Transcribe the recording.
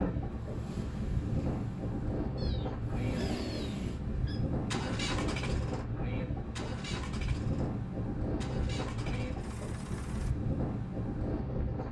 (no speech)